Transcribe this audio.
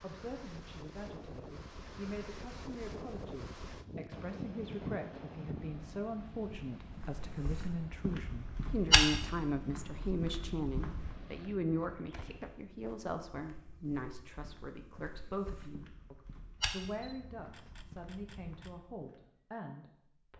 Observing that she was agitated, he made the customary apology, expressing his regret if he had been so unfortunate as to commit an intrusion. During the time of Mr. Hamish Channing, that you and York may kick up your heels elsewhere. Nice trustworthy clerks, both of you. The Wary Ducks suddenly came to a halt, and,